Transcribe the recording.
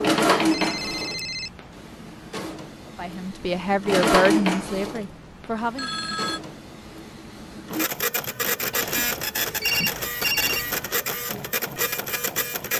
By him to be a heavier burden than slavery for having.